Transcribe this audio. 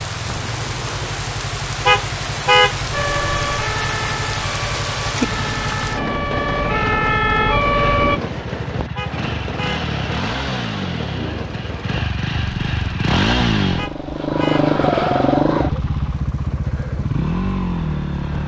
(no speech)